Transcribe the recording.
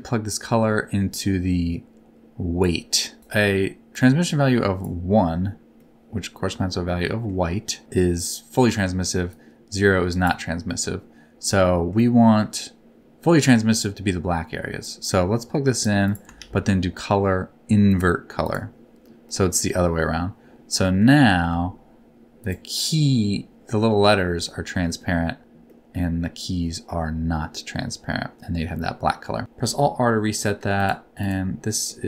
plug this color into the weight. A transmission value of 1, which corresponds to a value of white, is fully transmissive. 0 is not transmissive. So we want fully transmissive to be the black areas. So let's plug this in, but then do color, invert color. So it's the other way around. So now the key, the little letters are transparent and the keys are not transparent, and they have that black color. Press Alt-R to reset that, and this